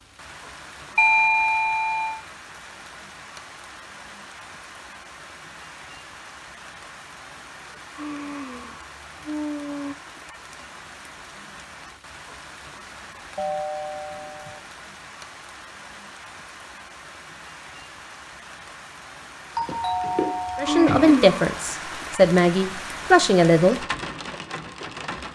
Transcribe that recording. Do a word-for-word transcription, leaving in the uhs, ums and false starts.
Of indifference, said Maggie, blushing a little.